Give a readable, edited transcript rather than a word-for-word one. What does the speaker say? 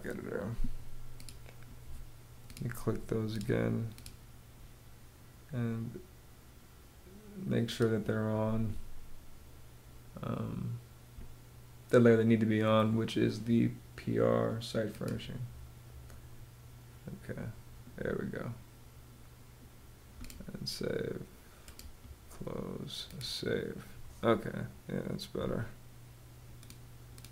editor. You click those again and make sure that they're on the layer they need to be on, which is the PR site furnishing. Okay, there we go. And save, close, save. Okay, yeah, that's better.